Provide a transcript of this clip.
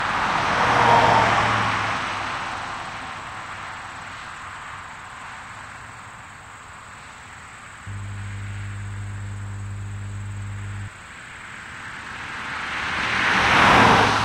(no speech)